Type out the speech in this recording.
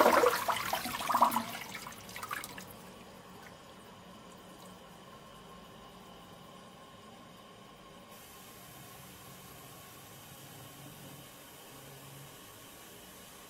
(no speech)